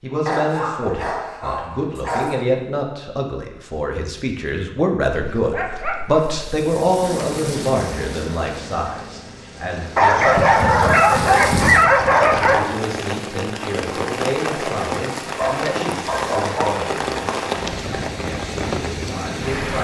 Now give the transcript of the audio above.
He was a man of 40, not good-looking and yet not ugly, for his features were rather good, but they were all a little larger than life size, and